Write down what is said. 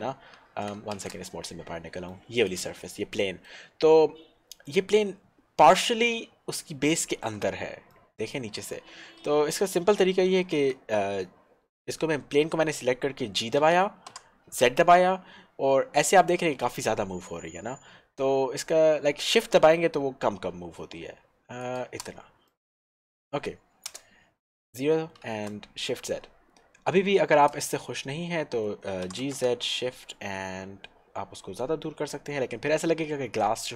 ना 1 सेकेंड इस मोड से मैं बाहर निकल आऊँ। ये वाली सरफेस, ये प्लेन, तो ये प्लेन पार्शली उसकी बेस के अंदर है, देखें नीचे से। तो इसका सिंपल तरीका ये है कि इसको मैं प्लेन को मैंने सिलेक्ट करके G दबाया, Z दबाया, और ऐसे आप देख रहे हैं काफ़ी ज़्यादा मूव हो रही है ना। तो इसका लाइक शिफ्ट दबाएंगे तो वो कम मूव होती है, इतना। Okay, 0 and shift Z। अभी भी अगर आप इससे खुश नहीं हैं तो G Z शिफ्ट एंड आप उसको ज़्यादा दूर कर सकते हैं, लेकिन फिर ऐसा लगेगा कि ग्लास